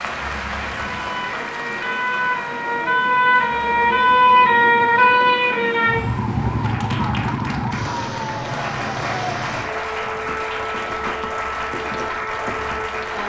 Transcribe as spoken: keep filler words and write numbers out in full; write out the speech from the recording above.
(no speech)